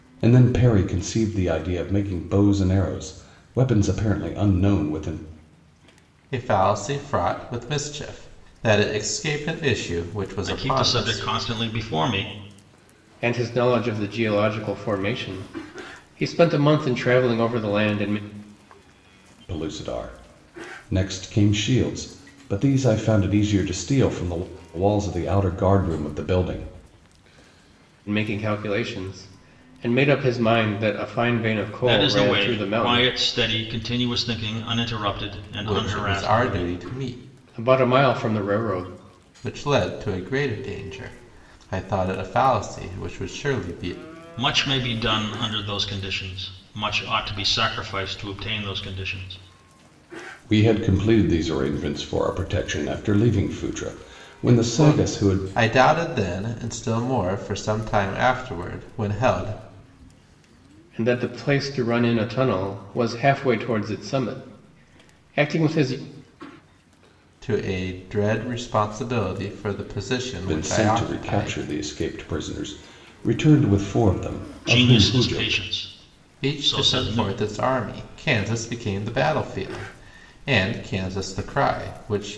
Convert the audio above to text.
And then Perry conceived the idea of making bows and arrows, weapons apparently unknown within a fallacy fraught with mischief, that it escaped an issue which was upon us. I keep the subject constantly before me. And his knowledge of the geological formation. He spent a month in traveling over the land in Pellucidar. Next came shields, but these I found it easier to steal from the walls of the outer guard room of the building. Making calculations, and made up his mind that a fine vein of coal ran through the mountain. Quiet, steady, continuous thinking, uninterrupted, and unharassed. It was our duty to meet. About a mile from the railroad. Which led to a greater danger. I thought it a fallacy, which would surely be. Much may be done under those conditions. Much ought to be sacrificed to obtain those conditions. We had completed these arrangements for our protection after leaving Phutra, when the Sagas who had... I doubted then, and still more for some time afterward, when held. And that the place to run in a tunnel was halfway towards its summit. Acting with his... to a dread responsibility for the position which I occupied. To recapture the escaped prisoners, returned with 4 of them. Genius is patience. Each to send forth its army. Kansas became the battlefield, and Kansas the cry, which